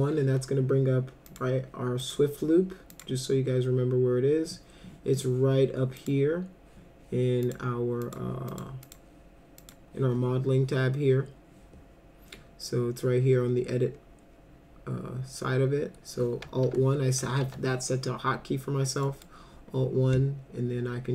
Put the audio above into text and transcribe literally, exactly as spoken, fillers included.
one, and that's going to bring up right our Swift loop, just so you guys remember where it is. It's right up here in our uh, in our modeling tab here. So it's right here on the edit uh, side of it. So Alt one, I have that set to a hotkey for myself. Alt one, and then I can